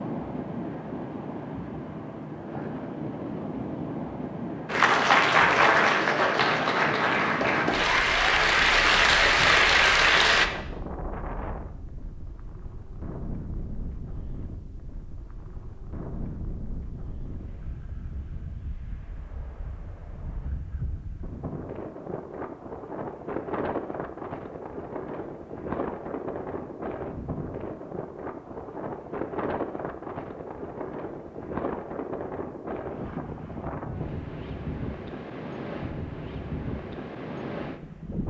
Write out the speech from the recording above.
(no speech)